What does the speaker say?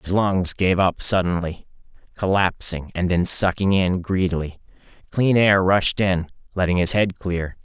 His lungs gave up suddenly, collapsing and then sucking in greedily. Clean air rushed in, letting his head clear.